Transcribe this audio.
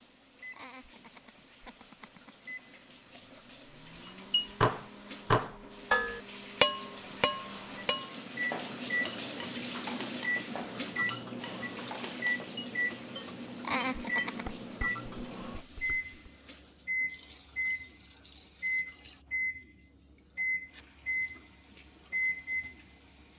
(no speech)